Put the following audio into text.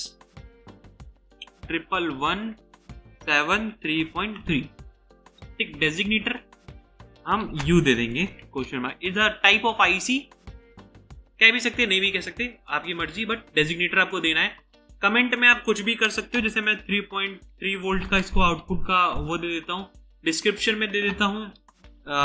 11173.3। ठीक, डेजिग्नेटर हम you they देंगे question mark. Is the type of IC, कह भी सकते नहीं भी कह सकते, आपकी मर्जी, बट डेजिग्नेटर आपको देना है। कमेंट में आप कुछ भी कर सकते हो, जैसे मैं 3.3 वोल्ट का इसको आउटपुट का वो दे देता हूँ, डिस्क्रिप्शन में दे देता हूँ